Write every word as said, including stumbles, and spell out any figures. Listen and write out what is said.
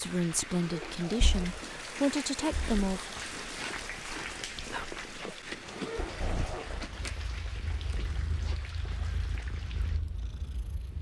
were in splendid condition, wanted to take them off.